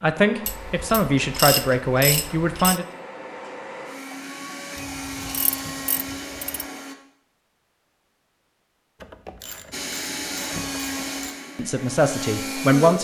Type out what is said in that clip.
I think if some of you should try to break away, you would find it of necessity when one